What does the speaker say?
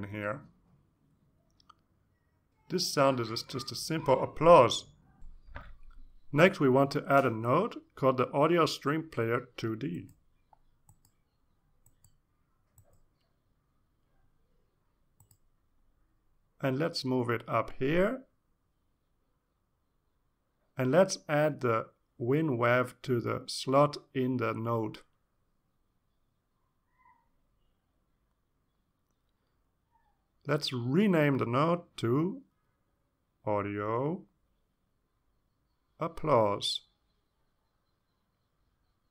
here. This sound is just a simple applause. Next, we want to add a node called the Audio Stream Player 2D. And let's move it up here. And let's add the WinWav to the slot in the node. Let's rename the node to Audio Applause.